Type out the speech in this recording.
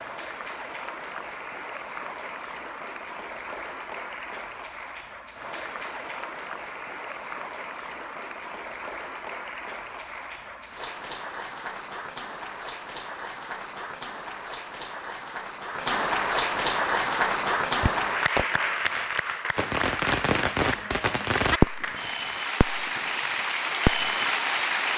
(no speech)